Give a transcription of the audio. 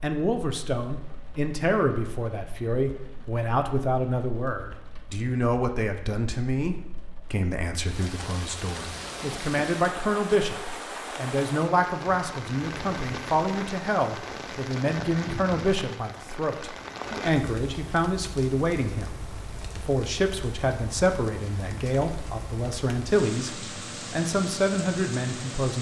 And Wolverstone, in terror before that fury, went out without another word. "Do you know what they have done to me?" came the answer through the closed door. "It's commanded by Colonel Bishop, and there's no lack of rascals in your company following you to hell with the men giving Colonel Bishop by the throat." At Anchorage, he found his fleet awaiting him. 4 ships which had been separated in that gale off the Lesser Antilles, and some 700 men composing